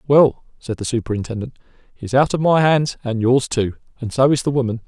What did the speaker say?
"Well," said the superintendent, "he's out of my hands and yours too, and so is the woman."